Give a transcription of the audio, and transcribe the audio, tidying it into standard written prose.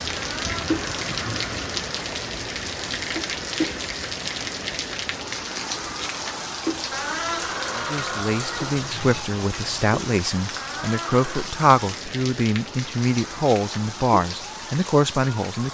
Laced to the swifter with a stout lacing, and the crowfoot toggled through the intermediate holes in the bars and the corresponding holes in the